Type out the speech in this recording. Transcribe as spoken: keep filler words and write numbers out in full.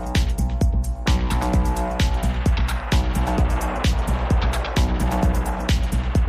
(no speech)